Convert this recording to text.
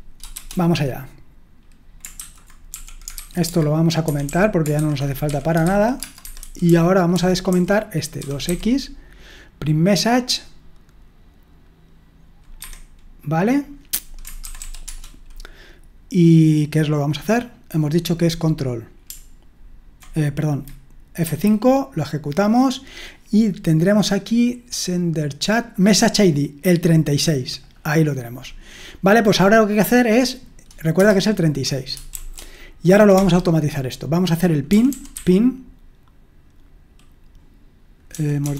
Vamos allá. Esto lo vamos a comentar porque ya no nos hace falta para nada. Y ahora vamos a descomentar este 2x print message, ¿vale? ¿Y qué es lo que vamos a hacer? Hemos dicho que es control. F5, lo ejecutamos y tendremos aquí sender chat message ID, el 36. Ahí lo tenemos. Vale, pues ahora lo que hay que hacer es, recuerda que es el 36. Y ahora lo vamos a automatizar esto. Vamos a hacer el pin. Hemos